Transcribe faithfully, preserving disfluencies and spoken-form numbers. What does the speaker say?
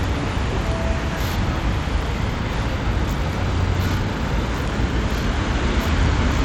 (no speech)